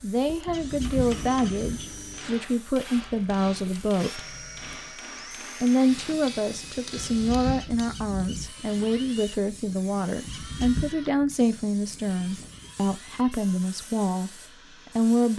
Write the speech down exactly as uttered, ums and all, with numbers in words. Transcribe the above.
They had a good deal of baggage, which we put into the bows of the boat. And then two of us took the Signora in our arms and waded with her through the water, and put her down safely in the stern, without half-ending a squall, and were